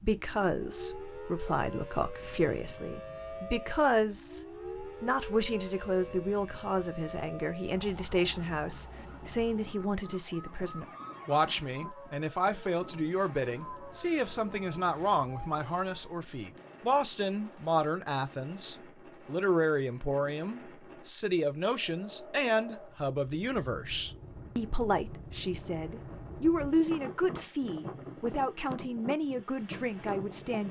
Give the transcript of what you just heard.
"Because," replied Lecoq furiously, "because, not wishing to disclose the real cause of his anger, he entered the station house, saying that he wanted to see the prisoner." "Watch me, and if I fail to do your bidding, see if something is not wrong with my harness or feet. Boston, modern Athens, literary emporium, city of notions, and hub of the universe." "Be polite," she said. "You are losing a good fee. Without counting many a good drink, I would stand